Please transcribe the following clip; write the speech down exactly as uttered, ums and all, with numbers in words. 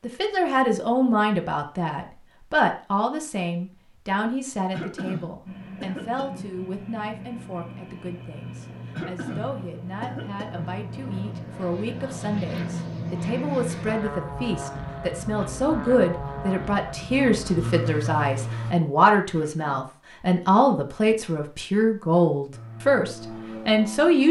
The fiddler had his own mind about that, but all the same, down he sat at the table, and fell to with knife and fork at the good things, as though he had not had a bite to eat for a week of Sundays. The table was spread with a feast that smelled so good that it brought tears to the fiddler's eyes and water to his mouth, and all the plates were of pure gold. First, and so